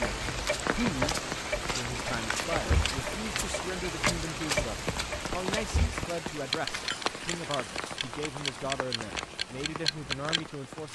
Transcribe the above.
He, in his time as sire, refused to surrender the kingdom to his brother. Polynices fled to Adrastus, king of Argos, who gave him his daughter in marriage, and aided him with an army to enforce